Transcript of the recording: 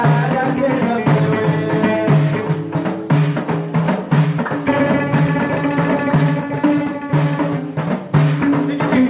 (no speech)